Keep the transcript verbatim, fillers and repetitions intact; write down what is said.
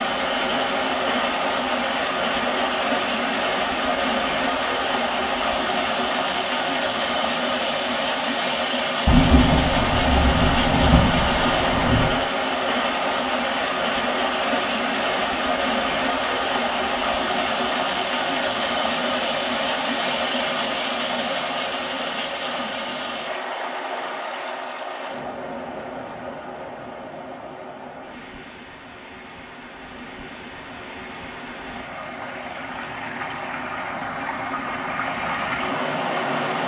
(no speech)